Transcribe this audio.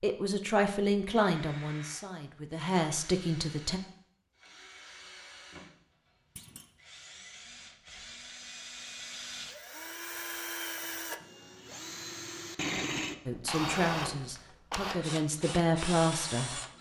It was a trifle inclined on one side, with the hair sticking to the temple. Coats and trousers, puckered against the bare plaster.